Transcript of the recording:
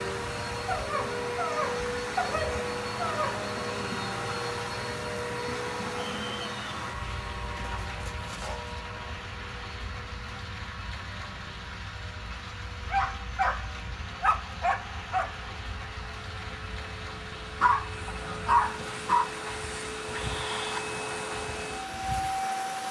(no speech)